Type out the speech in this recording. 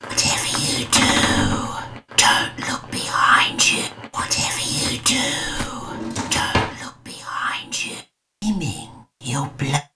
Whatever you do, don't look behind you. Whatever you do, don't look behind you. Aiming your blood.